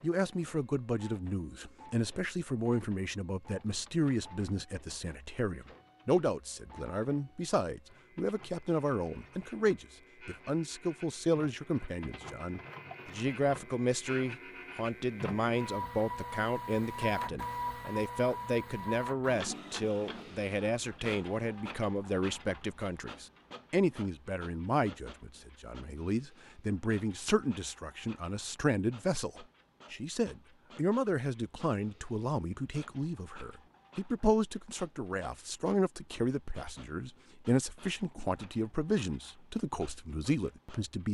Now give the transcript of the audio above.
You asked me for a good budget of news, and especially for more information about that mysterious business at the sanitarium. No doubt, said Glenarvan. Besides, we have a captain of our own, and courageous, if unskillful sailors your companions, John. The geographical mystery haunted the minds of both the Count and the captain, and they felt they could never rest till they had ascertained what had become of their respective countries. Anything is better, in my judgment, said John Mangles, than braving certain destruction on a stranded vessel. She said, your mother has declined to allow me to take leave of her. He proposed to construct a raft strong enough to carry the passengers and a sufficient quantity of provisions to the coast of New Zealand. Happens to be